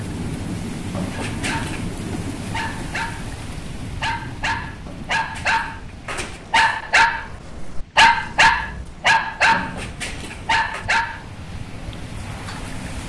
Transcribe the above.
(no speech)